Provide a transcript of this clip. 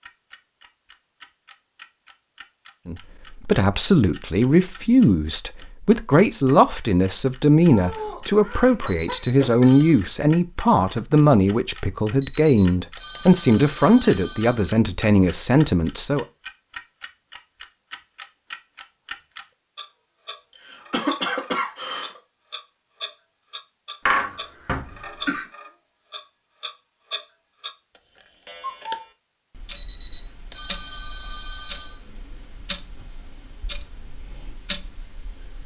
but absolutely refused, with great loftiness of demeanour, to appropriate to his own use any part of the money which Pickle had gained, and seemed affronted at the other's entertaining a sentiment so